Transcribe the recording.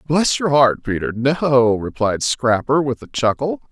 "Bless your heart, Peter, no," replied Scrapper with a chuckle.